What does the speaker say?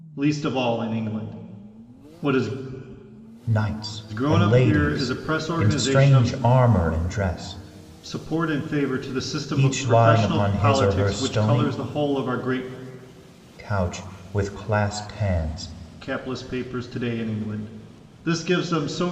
least of all in England. What is knights grown up here is a press organization in strange armor and dress, support and favor to the system of professional politics which colors the whole of our great couch with clasped hands. Capitalist papers today in England. This gives them so